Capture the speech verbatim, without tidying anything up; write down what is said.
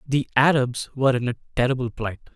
The Arabs were in a terrible plight.